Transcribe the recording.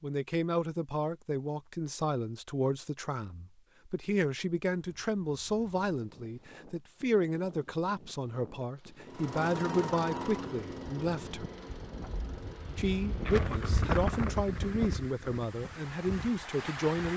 When they came out of the park they walked in silence towards the tram, but here she began to tremble so violently that, fearing another collapse on her part, he bade her good-bye quickly and left her. She, witness, had often tried to reason with her mother and had induced her to join a